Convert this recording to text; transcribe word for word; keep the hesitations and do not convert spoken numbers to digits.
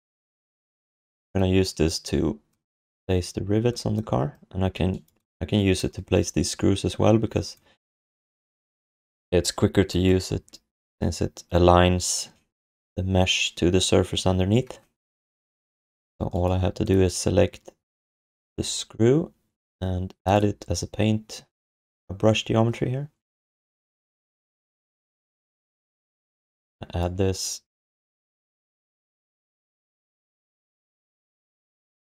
I'm gonna use this to place the rivets on the car, and I can I can use it to place these screws as well, because it's quicker to use it since it aligns the mesh to the surface underneath. So all I have to do is select the screw and add it as a paint, a brush geometry here. Add this.